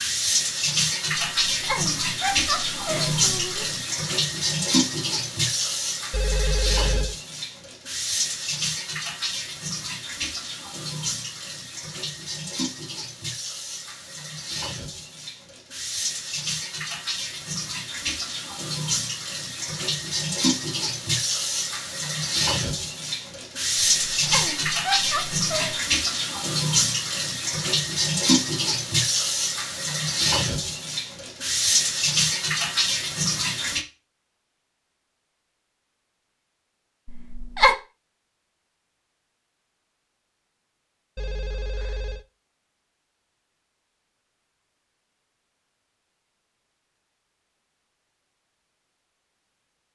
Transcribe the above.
(no speech)